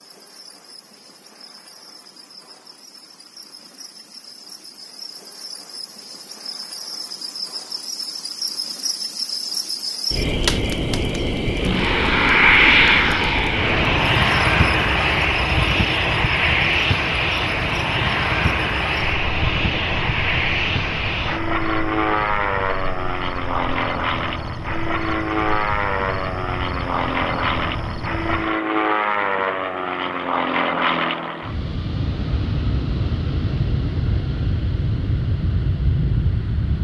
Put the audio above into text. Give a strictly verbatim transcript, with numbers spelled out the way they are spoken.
(no speech)